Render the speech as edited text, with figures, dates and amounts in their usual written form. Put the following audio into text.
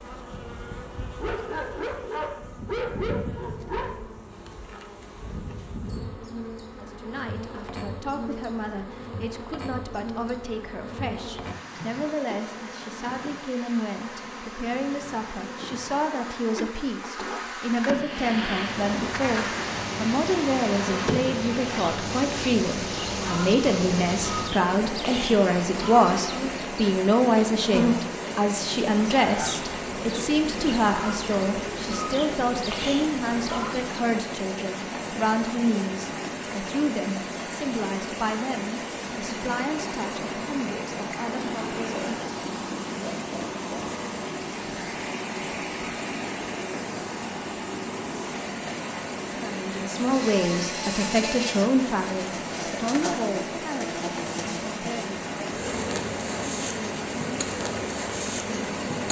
As tonight, after her talk with her mother, it could not but overtake her afresh. Nevertheless, as she sadly came and went, preparing the supper, she saw that he was appeased, in a better temper than before. Her model there as it played with the thought quite freely, her maidenliness, proud and pure as it was, being nowise ashamed. As she undressed, it seemed to her as though she still felt the clinging hands of the herd children round her knees, and through them, symbolized by them, the suppliant touch of hundreds of other helpless feet. Carried in small ways that affected her own family, but on the whole, apparently, did not very much.